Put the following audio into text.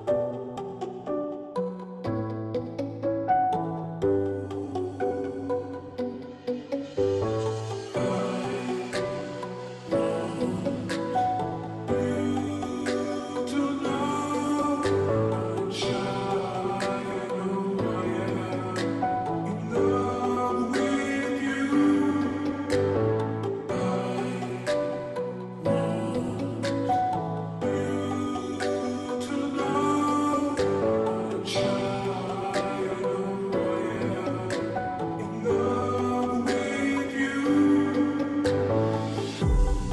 (no speech)